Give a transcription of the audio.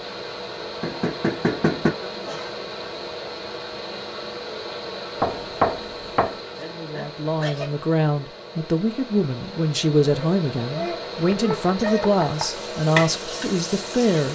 Edward, lying on the ground, but the wicked woman, when she was at home again, went in front of the glass and asked, "Who is the fairy